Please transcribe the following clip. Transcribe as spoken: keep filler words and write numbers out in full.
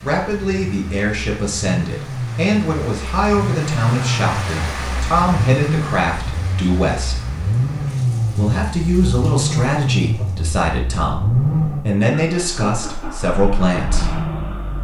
Rapidly the airship ascended, and when it was high over the town of Shopton, Tom headed the craft due west. "We'll have to use a little strategy," decided Tom, and then they discussed several plans.